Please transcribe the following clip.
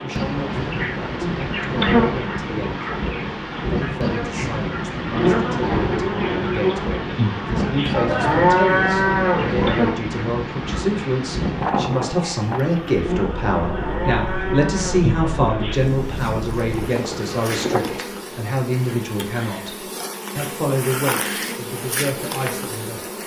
Due to her unconscious influence, she must have some rare gift or power. Now, let us see how far the general powers arrayed against us are restricted, and how the individual cannot. Now follow the way of the berserker Iceland.